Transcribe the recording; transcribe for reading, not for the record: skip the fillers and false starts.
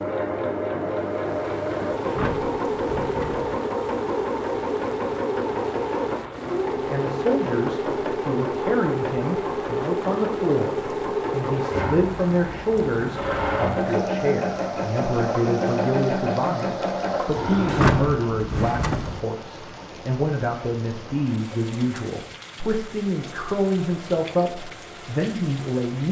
And the soldiers who were carrying him knelt on the floor, and he slid from their shoulders onto a chair. Never did Virgilius revive, but he was a murderer's last corpse, and went about their misdeeds as usual, twisting and curling himself up. Then he lay